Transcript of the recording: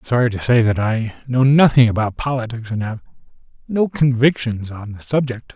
Sorry to say that I know nothing about politics and have no convictions on the subject.